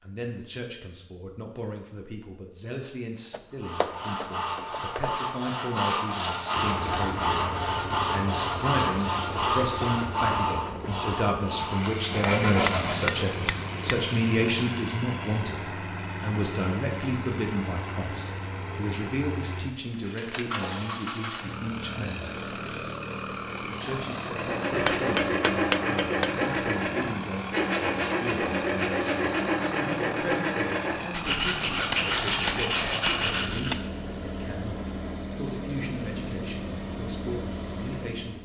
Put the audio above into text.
And then the church comes forward, not borrowing from the people, but zealously instilling into them the petrifying formalities of extreme depravity, and striving to thrust them back again into the darkness from which they are emerging. Such mediation is not wanted, and was directly forbidden by Christ, who has revealed his teaching directly and immediately to each man. The church is set up dedicated to this